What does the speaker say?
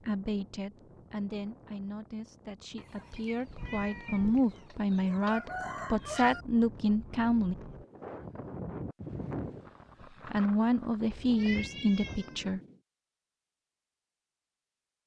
abated, and then I noticed that she appeared quite unmoved by my wrath, but sat looking calmly. And one of the figures in the picture